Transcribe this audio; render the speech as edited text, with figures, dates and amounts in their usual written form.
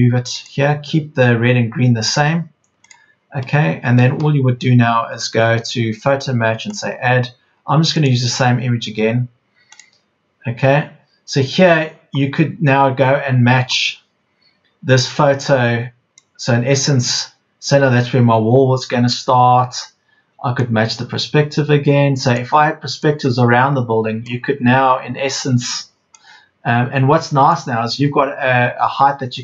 leave it here, keep the red and green the same. Okay, and then all you would do now is go to photo match and say add. I'm just going to use the same image again. Okay, so here you could now go and match this photo. So in essence, center, that's where my wall was going to start. I could match the perspective again. So if I had perspectives around the building, you could now in essence, and what's nice now is you've got a height that you